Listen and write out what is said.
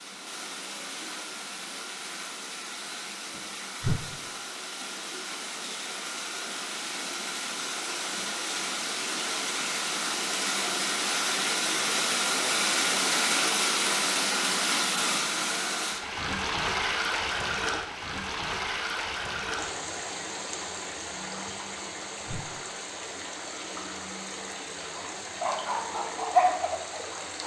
(no speech)